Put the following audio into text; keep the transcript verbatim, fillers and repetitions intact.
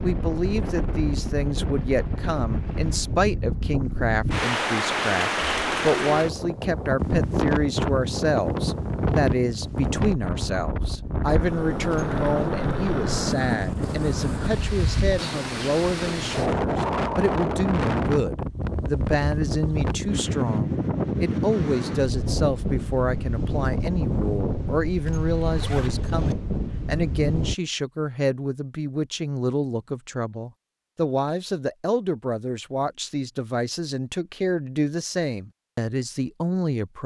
We believed that these things would yet come, in spite of Kingcraft and Priestcraft, but wisely kept our pet theories to ourselves, that is, between ourselves. Ivan returned home, and he was sad, and his impetuous head hung lower than his shoulders, but it will do no good. The bad is in me too strong. It always does itself before I can apply any rule, or even realize what is coming. And again she shook her head with a bewitching little look of trouble. The wives of the elder brothers watched these devices and took care to do the same. That is the only approach